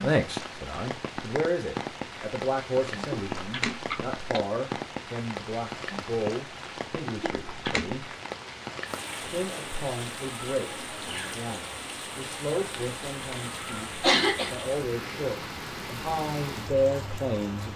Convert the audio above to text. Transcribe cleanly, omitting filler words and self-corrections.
Thanks, said I. And where is it? At the Black Horse Assembly Room, not far from the Black Bull English Street, said he. Then upon a grate on the ground. The slopes were sometimes steep, but always short. The high, bare plains